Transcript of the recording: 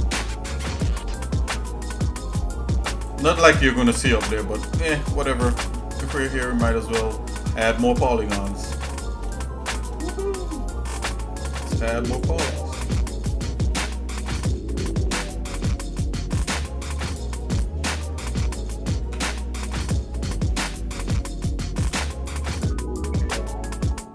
Not like you're gonna see up there, but whatever. If we're here, we might as well add more polygons. Let's add more polygons.